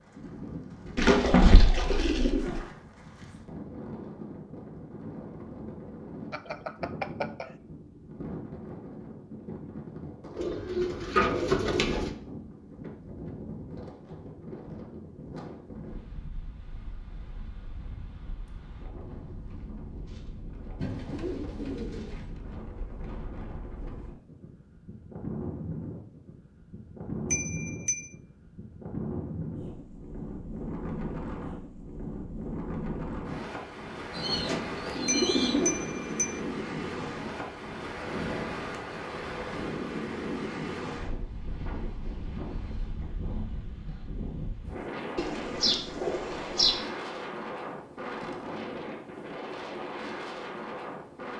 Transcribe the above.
(no speech)